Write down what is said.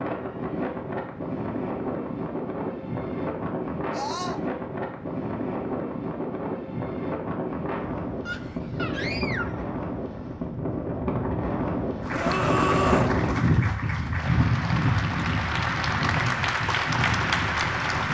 (no speech)